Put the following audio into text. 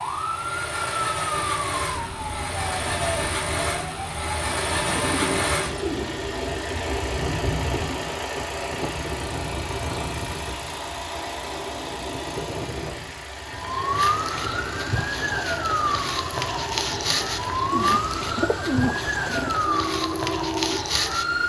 (no speech)